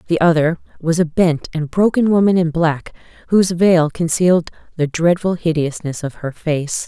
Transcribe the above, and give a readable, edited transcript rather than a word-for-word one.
The other was a bent and broken woman in black, whose veil concealed the dreadful hideousness of her face.